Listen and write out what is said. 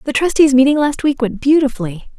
The trustees' meeting last week went beautifully.